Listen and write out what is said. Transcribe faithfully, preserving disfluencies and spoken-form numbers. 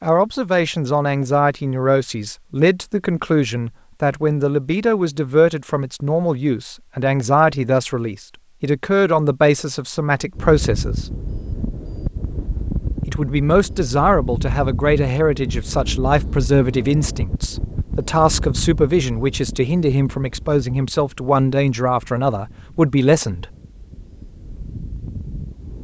Our observations on anxiety neuroses led to the conclusion that when the libido was diverted from its normal use and anxiety thus released, it occurred on the basis of somatic processes. It would be most desirable to have a greater heritage of such life-preservative instincts. The task of supervision, which is to hinder him from exposing himself to one danger after another, would be lessened.